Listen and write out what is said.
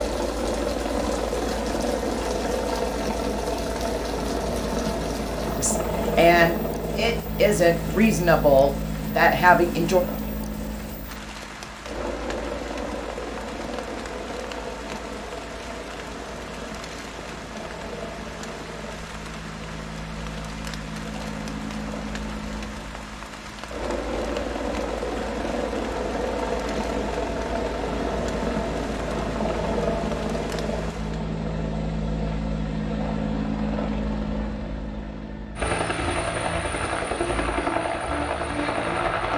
And it isn't reasonable that having enjoyed